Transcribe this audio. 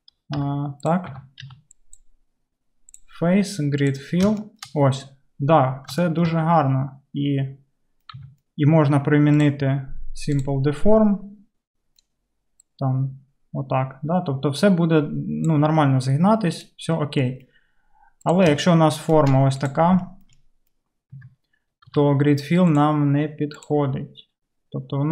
Так. Face, grid fill. Ось. Да, це дуже гарно. І можна примінити simple deform. Там, отак. Да? Тобто все буде нормально згинатись, все окей. Але якщо у нас форма ось така, то grid fill нам не підходить. Тобто воно